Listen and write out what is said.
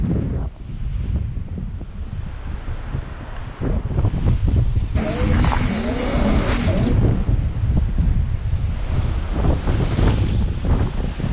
(no speech)